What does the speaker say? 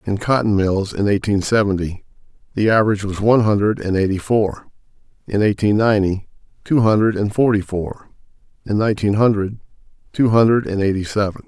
in cotton mills in 1870. The average was 184. In 1890, 244. In 1900, 287.